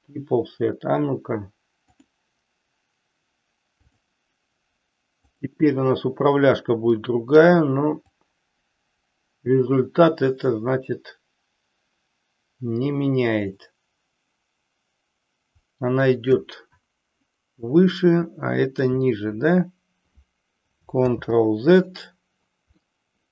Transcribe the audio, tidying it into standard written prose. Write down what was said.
Keep offset. А ну-ка. Теперь у нас управляшка будет другая, но результат это значит не меняет. Она идет выше, а это ниже, да? Ctrl-Z.